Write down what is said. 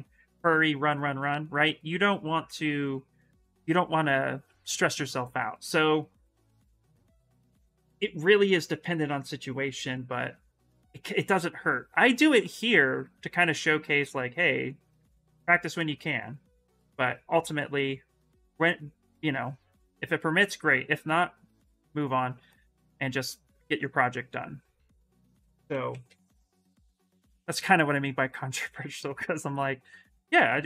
hurry, run, right? You don't want to stress yourself out. So it really is dependent on situation, but it doesn't hurt. I do it here to kind of showcase, like, hey, practice when you can. But ultimately, when, you know, if it permits, great. If not, move on and just get your project done. So that's kind of what I mean by controversial, because I'm like, yeah,